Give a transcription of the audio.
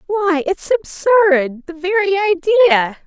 Why, it's absurd, the very idea.